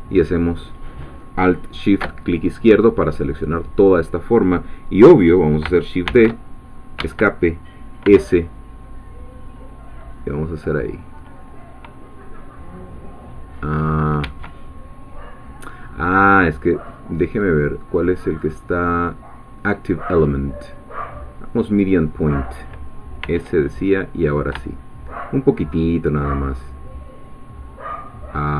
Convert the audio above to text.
y hacemos Alt Shift clic izquierdo para seleccionar toda esta forma, y obvio vamos a hacer Shift D, escape, S, y vamos a hacer ahí. Es que déjeme ver cuál es el que está Active Element. Vamos Median Point, S decía, y ahora sí, un poquitito nada más.